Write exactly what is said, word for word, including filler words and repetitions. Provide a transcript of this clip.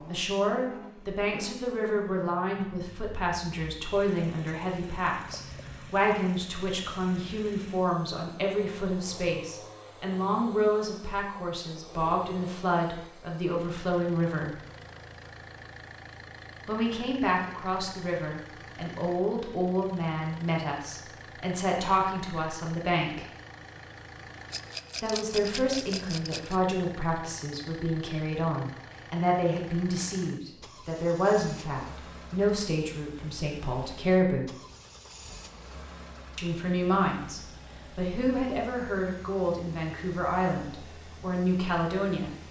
Ashore, the banks of the river were lined with foot passengers toiling under heavy packs, wagons to which clung human forms on every foot of space, and long rows of pack horses bogged in the flood of the overflowing river. When we came back across the river, an old, old man met us, and sat talking to us on the bank. That was their first inkling that fraudulent practices were being carried on, and that they had been deceived, that there was, in fact, no stage route from Saint Paul to Cariboo. For new mines. But who had ever heard of gold in Vancouver Island, or in New Caledonia,